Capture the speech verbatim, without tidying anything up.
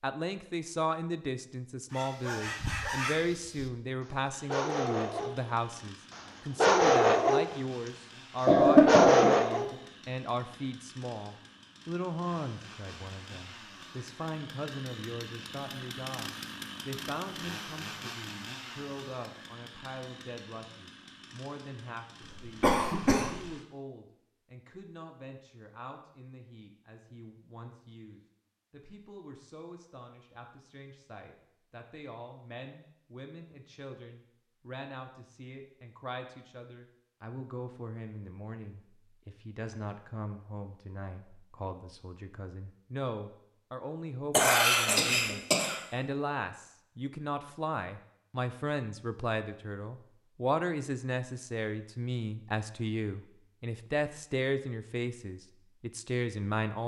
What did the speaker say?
At length they saw in the distance a small village, and very soon they were passing over the roofs of the houses. Consider that, like yours, our bodies are big and our feet small. Little Hans, cried one of them, this fine cousin of yours has gotten your dog. They found him comfortably curled up on a pile of dead rushes, more than half asleep. He was old, and could not venture out in the heat as he once used. The people were so astonished at the strange sight that they all, men, women, and children, ran out to see it and cried to each other, I will go for him in the morning, if he does not come home tonight, called the soldier cousin. No, our only hope lies in the wings, and alas, you cannot fly. My friends, replied the turtle, water is as necessary to me as to you, and if death stares in your faces, it stares in mine also.